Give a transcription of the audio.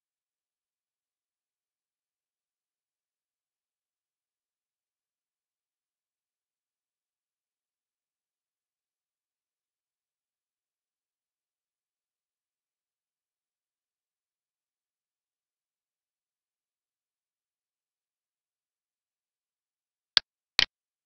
(no speech)